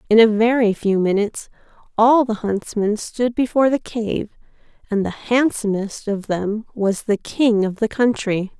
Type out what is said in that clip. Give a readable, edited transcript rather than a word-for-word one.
In a very few minutes, all the huntsmen stood before the cave, and the handsomest of them was the king of the country.